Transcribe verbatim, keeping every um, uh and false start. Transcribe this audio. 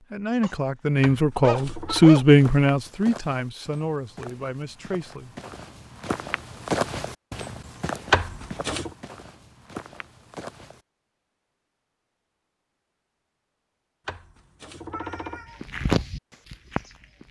At nine o'clock the names were called, Sue's being pronounced three times sonorously by Miss Traceley.